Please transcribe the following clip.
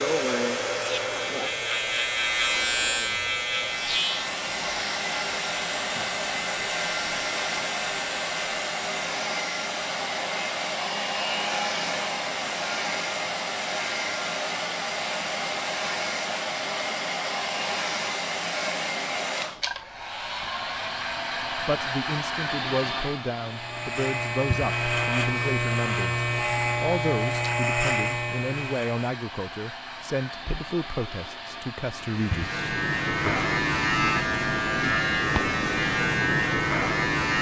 over. Yeah. But the instant it was pulled down, the birds rose up in even greater numbers. All those who depended in any way on agriculture sent pitiful protests to Castor Regis.